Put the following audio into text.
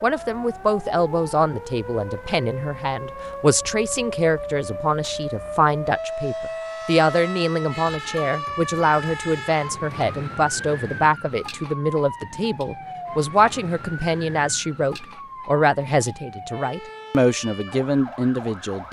One of them, with both elbows on the table and a pen in her hand, was tracing characters upon a sheet of fine Dutch paper. The other kneeling upon a chair, which allowed her to advance her head and bust over the back of it to the middle of the table, was watching her companion as she wrote, or rather hesitated to write. Motion of a given individual